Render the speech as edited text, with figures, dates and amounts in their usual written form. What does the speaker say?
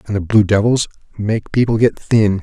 And the Blue Devils make people get thin